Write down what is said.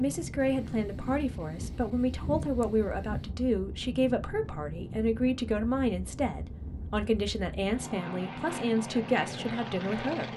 Mrs. Gray had planned a party for us, but when we told her what we were about to do, she gave up her party and agreed to go to mine instead, on condition that Anne's family plus Anne's 2 guests should have dinner with her.